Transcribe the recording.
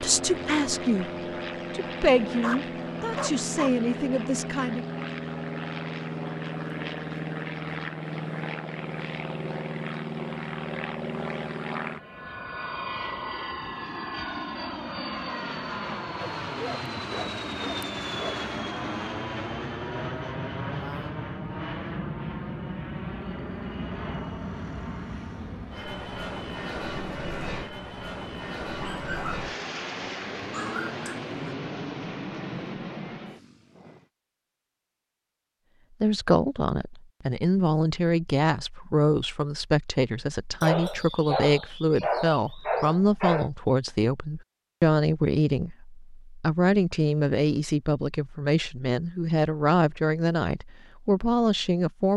just to ask you, to beg you, not to say anything of this kind. There's gold on it. An involuntary gasp rose from the spectators as a tiny trickle of egg fluid fell from the funnel towards the open. Johnny were eating. A writing team of AEC Public Information men who had arrived during the night were polishing a form